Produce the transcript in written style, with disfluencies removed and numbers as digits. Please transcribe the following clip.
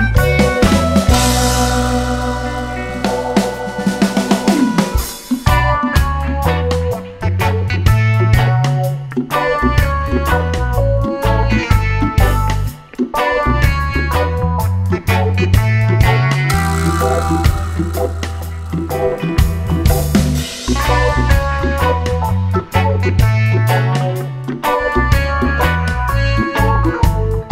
(no speech)